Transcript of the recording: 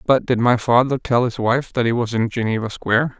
But did my father tell his wife that he was in Geneva Square?